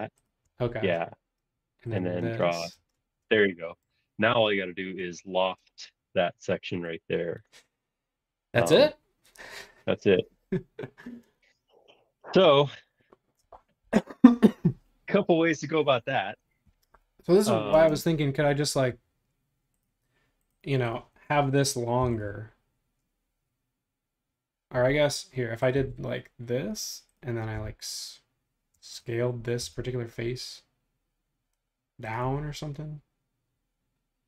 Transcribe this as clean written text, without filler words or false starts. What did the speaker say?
Okay. Yeah. And then draw. There you go. Now all you got to do is loft that section right there. That's it? That's it. So, a couple ways to go about that. So this is why I was thinking, could I just like, you know, have this longer? Or I guess here, if I did like this, and then I like scaled this particular face down or something.